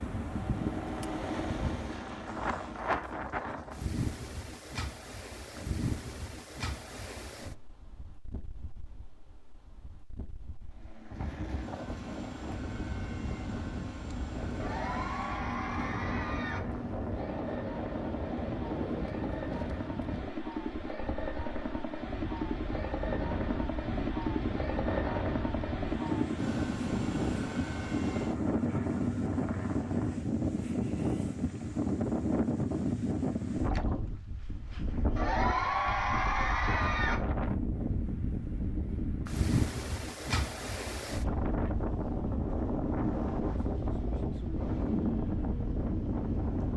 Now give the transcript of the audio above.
(no speech)